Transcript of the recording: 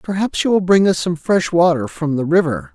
Perhaps you will bring us some fresh water from the river.